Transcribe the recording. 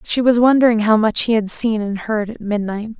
She was wondering how much he had seen and heard at midnight.